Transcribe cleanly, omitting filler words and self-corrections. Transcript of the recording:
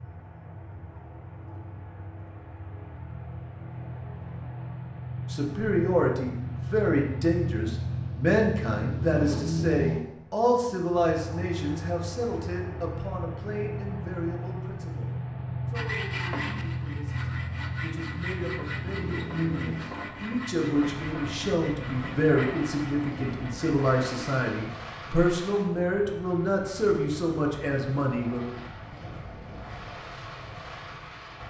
Superiority, very dangerous. Mankind, that is to say, all civilized nations have settled it upon a plain invariable principle. Total felicity, which is made up of many ingredients, each of which can be shown to be very insignificant in civilized society. Personal merit will not serve you so much as money will.